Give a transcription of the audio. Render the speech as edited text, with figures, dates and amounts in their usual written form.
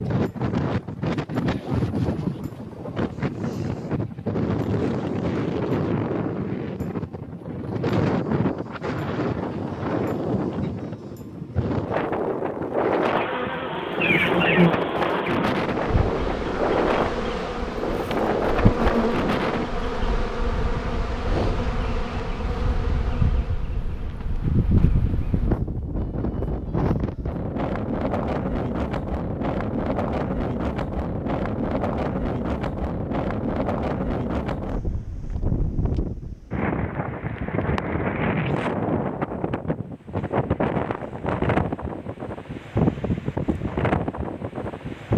(no speech)